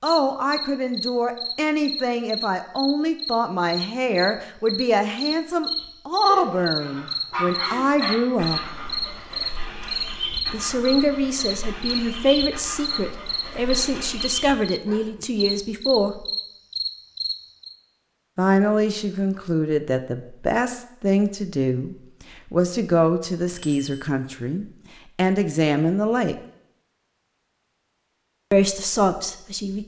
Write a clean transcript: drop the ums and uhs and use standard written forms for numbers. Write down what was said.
Oh, I could endure anything if I only thought my hair would be a handsome auburn when I grew up. The syringa recess had been her favorite secret ever since she discovered it nearly 2 years before. Finally, she concluded that the best thing to do was to go to the Skeezer country and examine the lake. Burst of sobs as she